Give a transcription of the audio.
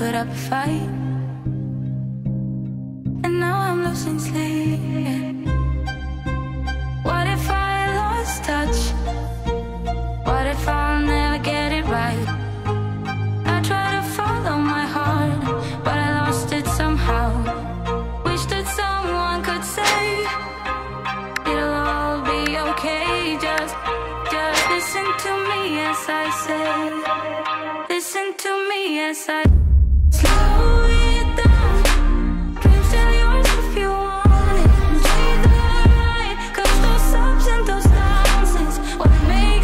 put up a fight, and now I'm losing sleep. What if I lost touch? What if I'll never get it right? I try to follow my heart, but I lost it somehow. Wish that someone could say it'll all be okay. Just listen to me as I say, listen to me as I slow it down. Dreams still yours if you want it. Enjoy the ride, 'cause those ups and those downs is what makes